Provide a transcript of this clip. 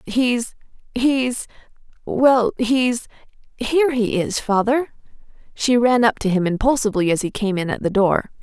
Here he is, Father." She ran up to him impulsively as he came in at the door.